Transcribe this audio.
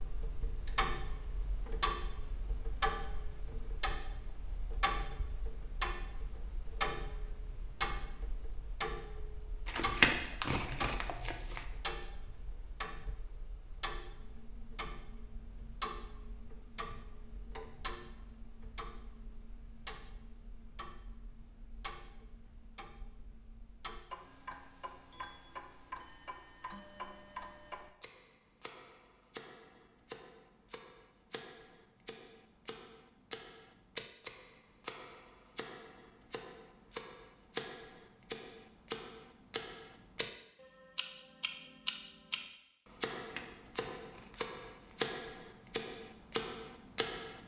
(no speech)